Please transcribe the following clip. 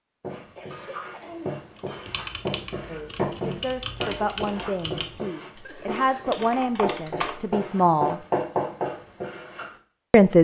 It thirsts for but one thing, peace. It has but one ambition, to be small.